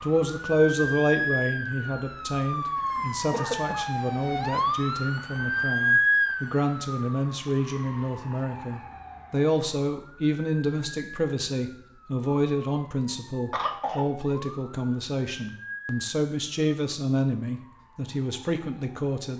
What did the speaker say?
Towards the close of the late reign he had obtained, in satisfaction of an old debt due to him from the Crown, a grant to an immense region in North America. They also, even in domestic privacy, avoided on principle all political conversation, and so mischievous an enemy that he was frequently courted